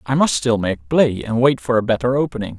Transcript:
I must still make play and wait for a better opening.